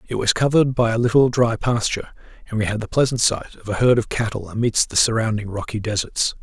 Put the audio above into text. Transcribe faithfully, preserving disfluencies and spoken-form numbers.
It was covered by a little dry pasture, and we had the pleasant sight of a herd of cattle amidst the surrounding rocky deserts.